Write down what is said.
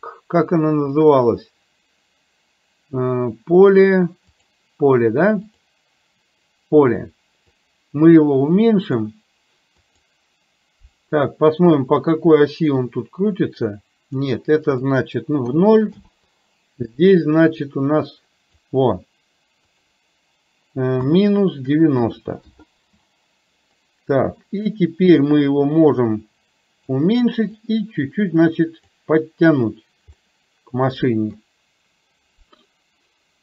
как она называлась? Поле, да? Поле. Мы его уменьшим. Так, посмотрим, по какой оси он тут крутится. Нет, это значит, ну, в 0. Здесь, значит, у нас, вот, минус 90. Так, и теперь мы его можем уменьшить и чуть-чуть, значит, подтянуть к машине.